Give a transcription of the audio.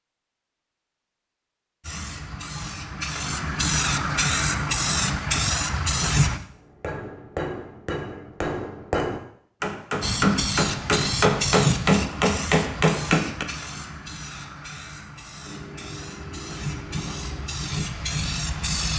(no speech)